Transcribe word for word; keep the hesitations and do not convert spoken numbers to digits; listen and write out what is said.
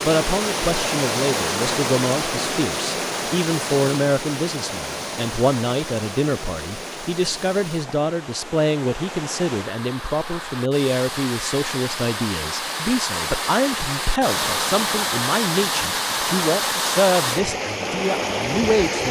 But upon the question of labor, Mister Gaumont was fierce, even for an American businessman, and one night at a dinner party, he discovered his daughter displaying what he considered an improper familiarity with socialist ideas. Be so, but I am compelled by something in my nature to want to serve this idea of a new age